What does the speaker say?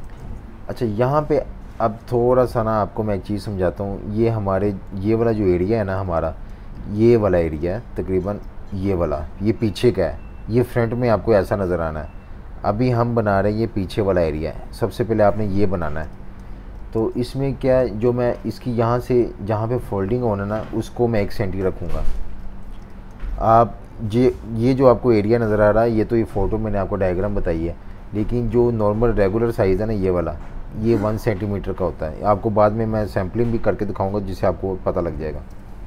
अच्छा यहाँ पे अब थोड़ा सा ना आपको मैं एक चीज़ समझाता हूँ। ये हमारे ये वाला जो एरिया है ना, हमारा ये वाला एरिया है तकरीबन, ये वाला ये पीछे का है, ये फ्रंट में आपको ऐसा नज़र आना है। अभी हम बना रहे हैं ये पीछे वाला एरिया है। सबसे पहले आपने ये बनाना है। तो इसमें क्या है, जो मैं इसकी यहाँ से जहाँ पे फोल्डिंग होना ना, उसको मैं 1 सेंटी रखूँगा। आप ये जो आपको एरिया नज़र आ रहा है, ये तो ये फ़ोटो मैंने आपको डायग्राम बताई है, लेकिन जो नॉर्मल रेगुलर साइज़ है ना, ये वाला ये 1 सेंटीमीटर का होता है। आपको बाद में मैं सैम्पलिंग भी करके दिखाऊंगा जिससे आपको पता लग जाएगा।